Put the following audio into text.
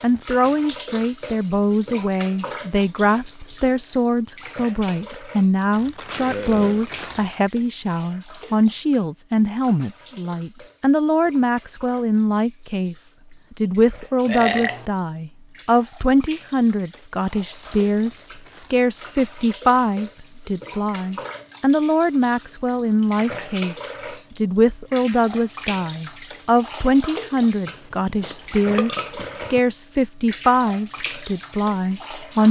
And throwing straight their bows away, they grasped their swords so bright, and now sharp blows, a heavy shower, on shields and helmets light. And the Lord Maxwell in like case did with Earl Douglas die. Of 200 Scottish spears, scarce 55 did fly. And the Lord Maxwell in like case did with Earl Douglas die. Of 200 Scottish spears, scarce 55 did fly. On